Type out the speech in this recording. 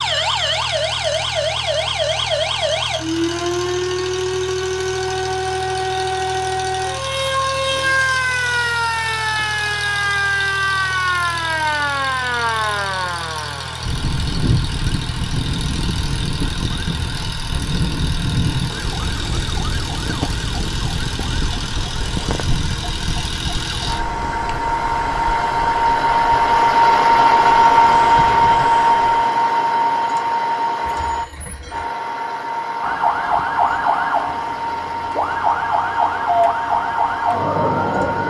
(no speech)